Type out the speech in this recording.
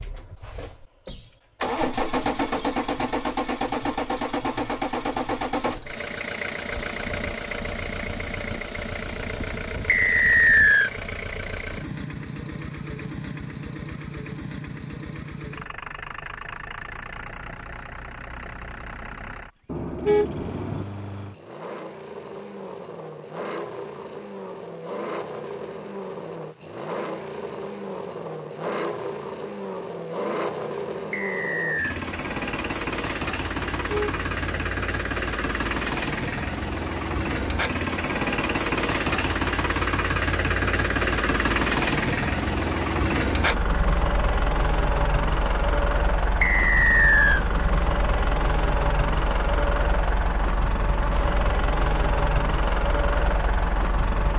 (no speech)